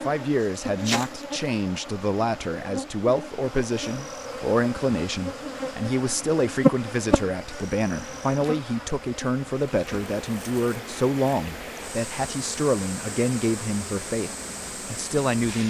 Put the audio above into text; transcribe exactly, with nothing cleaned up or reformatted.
Five years had not changed the latter as to wealth or position or inclination, and he was still a frequent visitor at the Banner. Finally, he took a turn for the better that endured so long that Hattie Sterling again gave him her faith. And still I knew the